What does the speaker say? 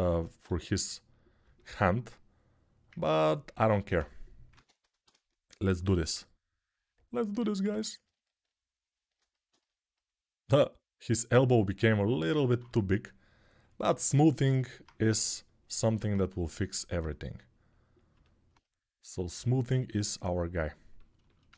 for his hand, but I don't care. Let's do this. Let's do this, guys. His elbow became a little bit too big, but smoothing is something that will fix everything. So smoothing is our guy.